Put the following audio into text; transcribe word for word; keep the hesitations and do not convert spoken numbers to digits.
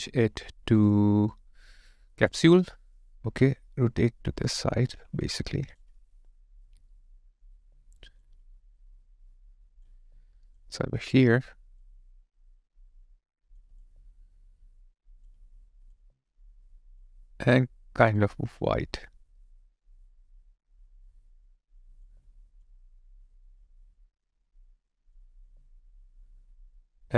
it to capsule. Okay, rotate to this side basically. So over here, and kind of white.